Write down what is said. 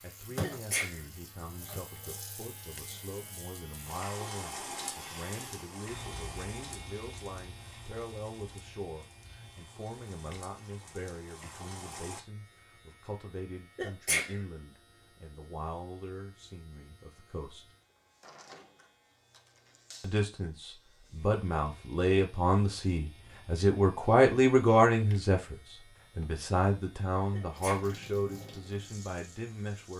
At 3 in the afternoon, he found himself at the foot of a slope more than a mile away, which ran to the ridge of a range of hills lying parallel with the shore, and forming a monotonous barrier between the basin of cultivated country inland and the wilder scenery of the coast. In the distance, Budmouth lay upon the sea, as it were quietly regarding his efforts, and beside the town the harbor showed its position by a dim meshwork